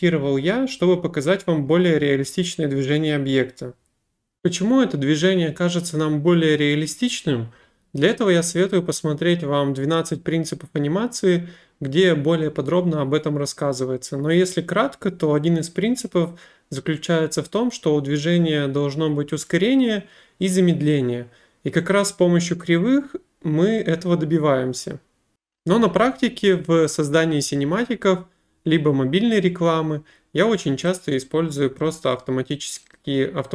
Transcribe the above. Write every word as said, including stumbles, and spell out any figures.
фотографировал я, чтобы показать вам более реалистичное движение объекта. Почему это движение кажется нам более реалистичным? Для этого я советую посмотреть вам двенадцать принципов анимации, где более подробно об этом рассказывается. Но если кратко, то один из принципов заключается в том, что у движения должно быть ускорение и замедление. И как раз с помощью кривых мы этого добиваемся. Но на практике в создании синематиков, либо мобильной рекламы, я очень часто использую просто автоматические автоматические